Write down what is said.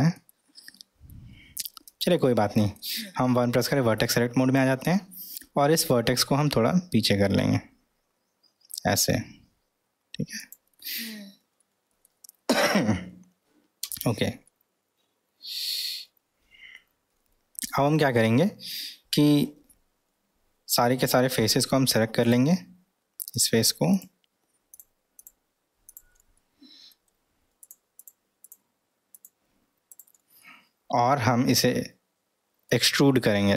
है। चलिए कोई बात नहीं, हम 1 प्रेस करें, वर्टेक्स सेलेक्ट मोड में आ जाते हैं और इस वर्टेक्स को हम थोड़ा पीछे कर लेंगे ऐसे, ठीक है। ओके, अब हम क्या करेंगे कि सारे के सारे फेसेस को हम सेलेक्ट कर लेंगे, इस फेस को और हम इसे एक्सट्रूड करेंगे